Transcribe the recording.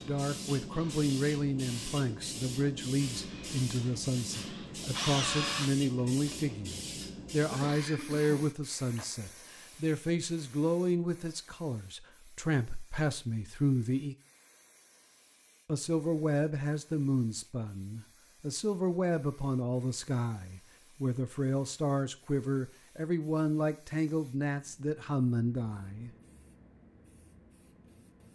Dark with crumbling railing and planks, the bridge leads into the sunset. Across it, many lonely figures, their eyes aflare with the sunset, their faces glowing with its colors, tramp past me through the A silver web has the moon spun, a silver web upon all the sky, where the frail stars quiver, every one like tangled gnats that hum and die.